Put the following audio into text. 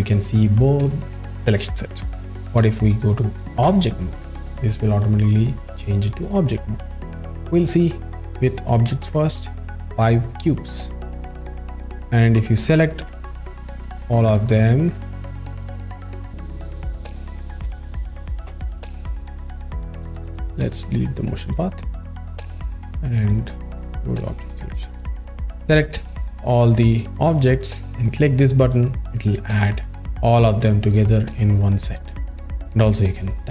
you can see both selection set. What if we go to object mode? This will automatically change it to object mode. We'll see with objects first, 5 cubes. And if you select all of them, let's delete the motion path and go to object selection. Select all the objects and click this button. It will add all of them together in one set. And also you can